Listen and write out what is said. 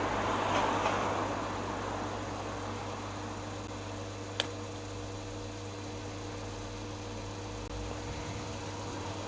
(no speech)